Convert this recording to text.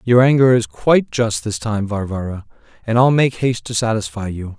Your anger is quite just this time, Varvara, and I'll make haste to satisfy you.